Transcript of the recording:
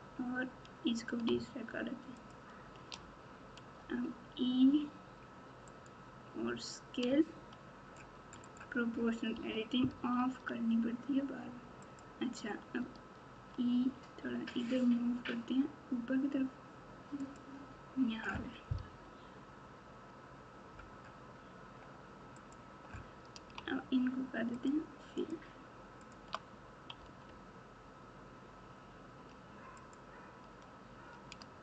और इसको डिस्ट्रैक्ट कर देते हैं। अब ई और स्केल प्रोपोर्शनल एडिटिंग ऑफ करनी पड़ती है बार। अच्छा, अब ई थोड़ा इधर मूव करते हैं ऊपर की तरफ, यहाँ पे अब इनको कर देते हैं फिल।